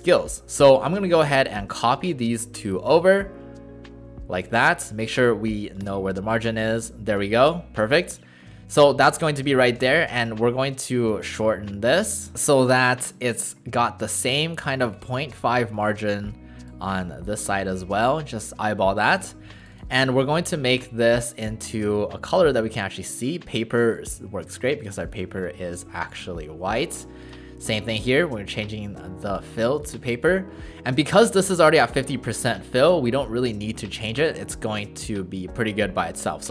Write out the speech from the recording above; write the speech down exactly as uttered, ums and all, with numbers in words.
skills. So I'm gonna go ahead and copy these two over like that. Make sure we know where the margin is. There we go, perfect. So that's going to be right there, and we're going to shorten this so that it's got the same kind of zero point five margin on this side as well. Just eyeball that. And we're going to make this into a color that we can actually see. Paper works great because our paper is actually white. Same thing here, we're changing the fill to paper. And because this is already at fifty percent fill, we don't really need to change it. It's going to be pretty good by itself. So